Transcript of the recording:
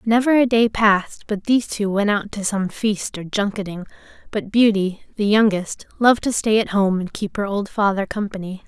Never a day passed but these two went out to some feast or junketing, but Beauty, the youngest, loved to stay at home and keep her old father company.